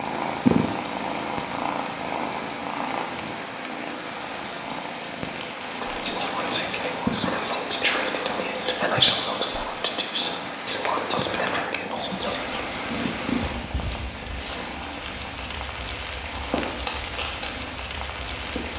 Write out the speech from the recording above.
Since he once again was willing to trust in me, and I shall not allow him to do so, Scott disappeared in all safety.